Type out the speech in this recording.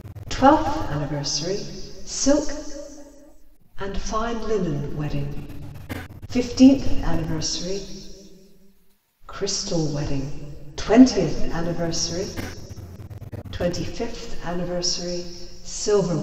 12th anniversary, silk and fine linen wedding. 15th anniversary, crystal wedding. 20th anniversary, 25th anniversary, silver